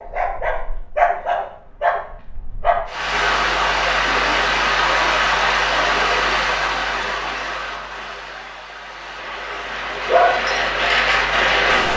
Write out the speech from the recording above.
(no speech)